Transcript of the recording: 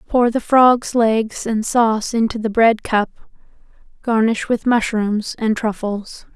Pour the frog's legs and sauce into the bread cup. Garnish with mushrooms and truffles.